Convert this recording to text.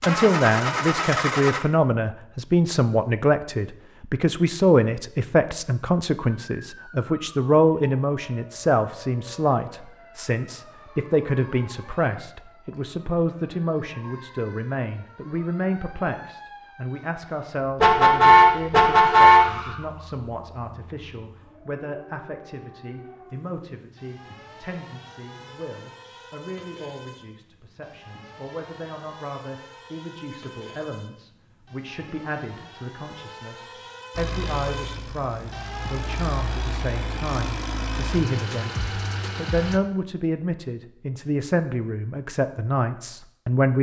Until now, this category of phenomena has been somewhat neglected because we saw in it effects and consequences of which the role in emotion itself seemed slight, since, if they could have been suppressed, it was supposed that emotion would still remain. But we remain perplexed, and we ask ourselves whether the experience of perception is not somewhat artificial, whether affectivity, emotivity, tendency, will are really all reduced to perceptions, or whether they are not rather irreducible elements which should be added to the consciousness. Every eye was surprised, though charmed at the same time, to see him again, but then none were to be admitted into the assembly room except the knights, and when we